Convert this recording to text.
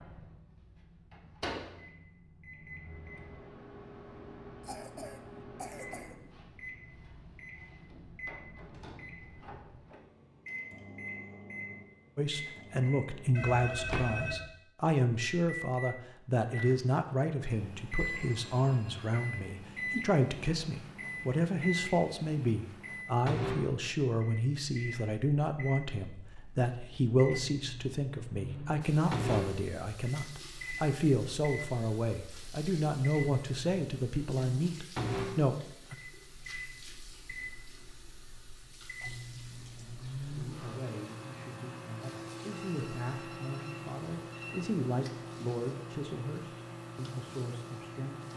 And looked in glad surprise. I am sure, Father, that it is not right of him to put his arms round me. He tried to kiss me. Whatever his faults may be, I feel sure when he sees that I do not want him, that he will cease to think of me. I cannot, Father dear, I cannot. I feel so far away. I do not know what to say to the people I meet. No. Is he like Lord Chislehurst, the source of strength?